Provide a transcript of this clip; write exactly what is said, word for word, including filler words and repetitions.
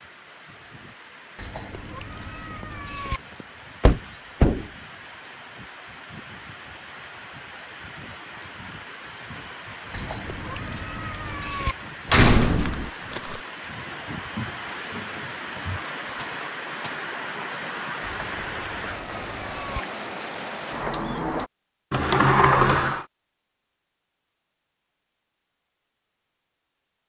(no speech)